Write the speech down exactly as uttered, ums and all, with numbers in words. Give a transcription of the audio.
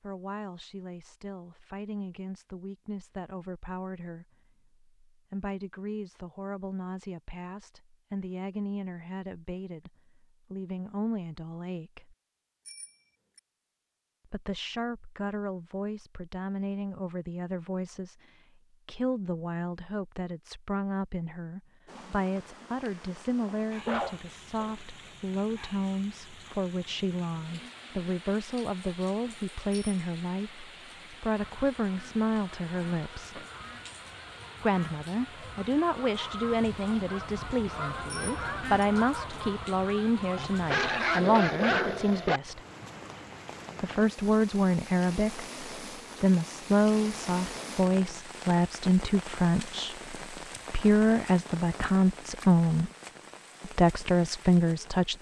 For a while she lay still, fighting against the weakness that overpowered her, and by degrees the horrible nausea passed and the agony in her head abated, leaving only a dull ache. But the sharp, guttural voice predominating over the other voices killed the wild hope that had sprung up in her by its utter dissimilarity to the soft, low tones for which she longed. The reversal of the role he played in her life brought a quivering smile to her lips. Grandmother, I do not wish to do anything that is displeasing to you, but I must keep Laureen here tonight, and longer if it seems best. The first words were in Arabic, then the slow, soft voice lapsed into French, pure as the Bacchante's own. Dexterous fingers touched